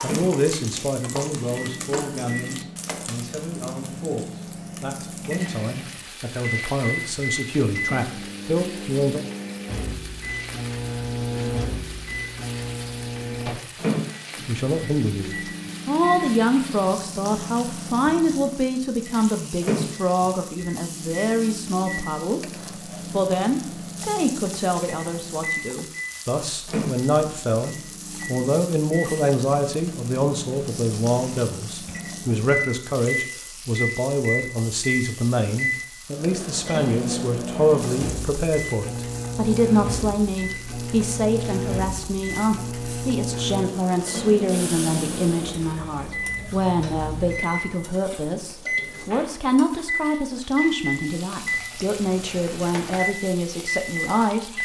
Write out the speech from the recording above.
And all this in spite of gold rolls, 4 galleons and 7 armed forts that, one time, had held the pirates so securely trapped, till the old We shall not hinder you. All the young frogs thought how fine it would be to become the biggest frog of even a very small puddle, for then they could tell the others what to do. Thus, when night fell, although in mortal anxiety of the onslaught of those wild devils, whose reckless courage was a byword on the seas of the main, at least the Spaniards were tolerably prepared for it. But he did not slay me. He saved and caressed me. He is gentler and sweeter even than the image in my heart. When Belcafico heard this, words cannot describe his astonishment and delight. Good-natured when everything is exactly right,